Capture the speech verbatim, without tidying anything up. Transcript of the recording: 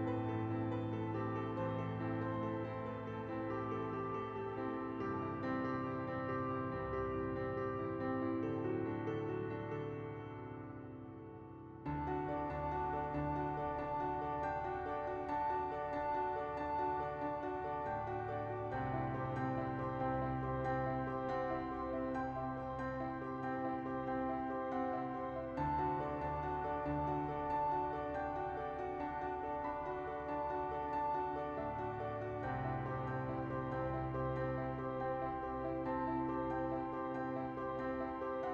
(no speech)